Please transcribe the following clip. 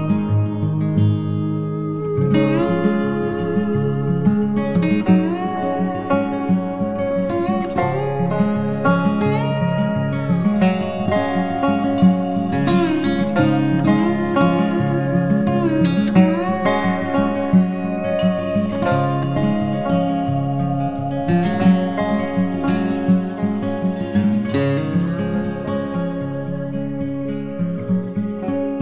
(no speech)